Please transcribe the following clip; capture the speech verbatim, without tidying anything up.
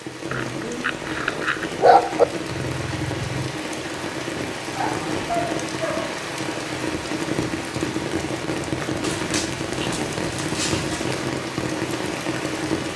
(no speech)